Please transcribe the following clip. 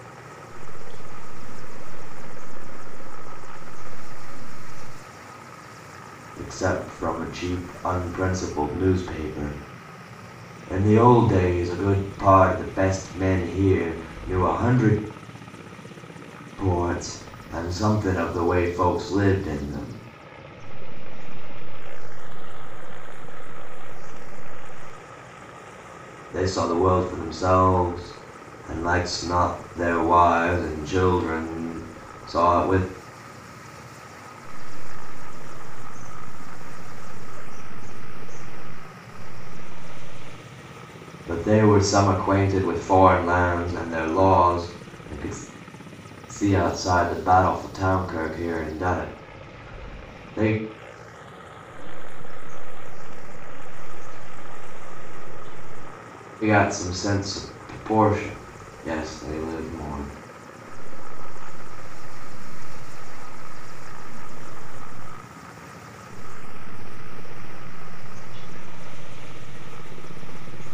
Except from a cheap, unprincipled newspaper. In the old days, a good part of the best men here knew 100 ports and something of the way folks lived in them. They saw the world for themselves, and liked not their wives and children, saw it with but they were some acquainted with foreign lands and their laws, and could see outside the battle for Townkirk here in Dunnet. They got some sense of proportion. Yes, they lived more.